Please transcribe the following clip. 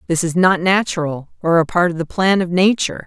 This is not natural or a part of the plan of nature.